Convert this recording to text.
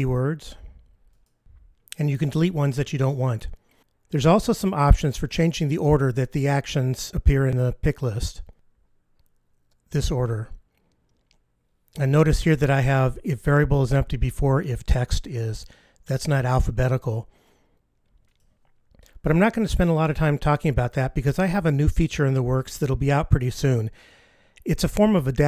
keywords, and you can delete ones that you don't want. There's also some options for changing the order that the actions appear in the pick list. This order. And notice here that I have if variable is empty before if text is. That's not alphabetical. But I'm not going to spend a lot of time talking about that because I have a new feature in the works that'll be out pretty soon. It's a form of a